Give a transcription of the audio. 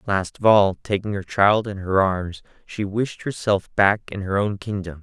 Last of all, taking her child in her arms, she wished herself back in her own kingdom.